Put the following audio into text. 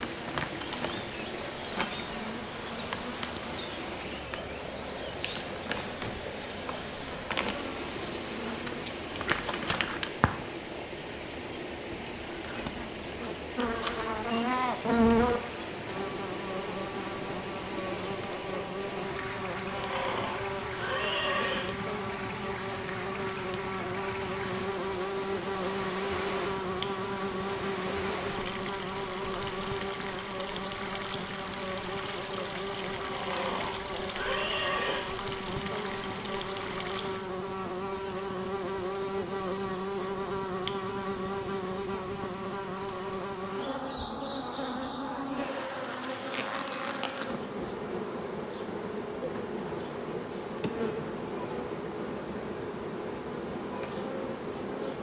(no speech)